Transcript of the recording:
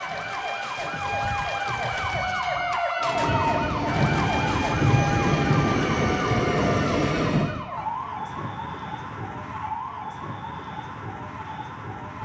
(no speech)